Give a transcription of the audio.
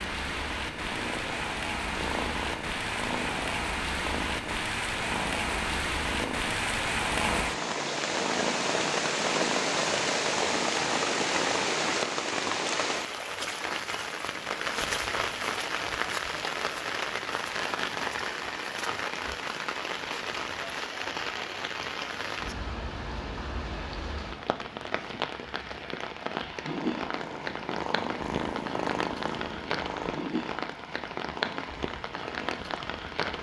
(no speech)